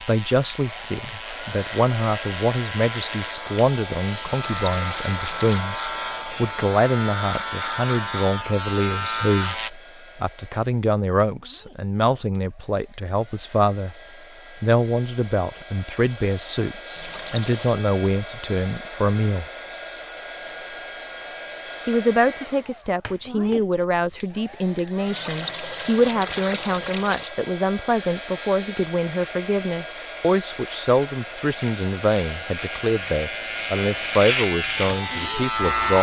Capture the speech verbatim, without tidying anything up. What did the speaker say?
They justly said that one half of what His Majesty squandered on concubines and buffoons would gladden the hearts of hundreds of old cavaliers who, after cutting down their oaks and melting their plate to help his father, now wandered about in threadbare suits and did not know where to turn for a meal. He was about to take a step which he knew would arouse her deep indignation. He would have to encounter much that was unpleasant before he could win her forgiveness. A voice which seldom threatened in vain had declared that, unless favour were shown to the people of God,